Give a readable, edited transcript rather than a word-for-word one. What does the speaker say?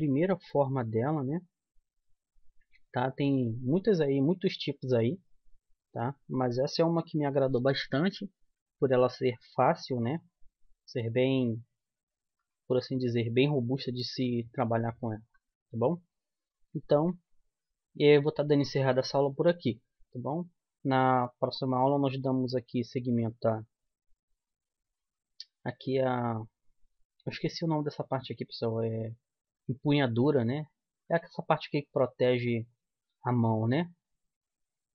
primeira forma dela, né? Tá? Tem muitos tipos aí, tá? Mas essa é uma que me agradou bastante por ela ser fácil, né? Ser bem, por assim dizer, bem robusta de se trabalhar com ela, tá bom? Então, eu vou estar dando encerrada essa aula por aqui, tá bom? Na próxima aula nós damos aqui seguimento aqui eu esqueci o nome dessa parte aqui, pessoal, é empunhadura, né? É essa parte aqui que protege a mão, né?